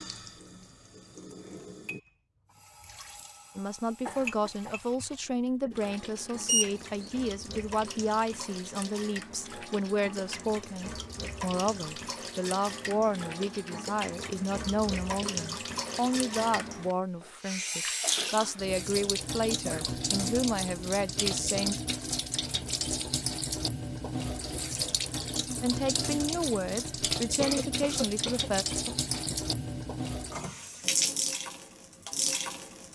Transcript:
It must not be forgotten of also training the brain to associate ideas with what the eye sees on the lips when words are spoken. Moreover, the love born of wicked desire is not known among them, only that born of friendship. Thus they agree with Plato, in whom I have read these sayings, and take 3 new words, returning occasionally to the first.